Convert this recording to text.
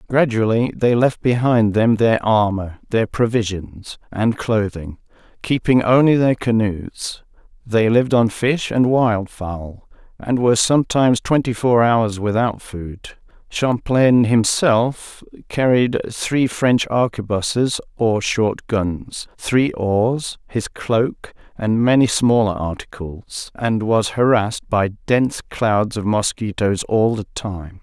Gradually they left behind them their armor, their provisions, and clothing, keeping only their canoes. They lived on fish and wildfowl, and were sometimes 24 hours without food. Champlain himself carried 3 French arquebuses or short guns, 3 oars, his cloak, and many smaller articles, and was harassed by dense clouds of mosquitoes all the time.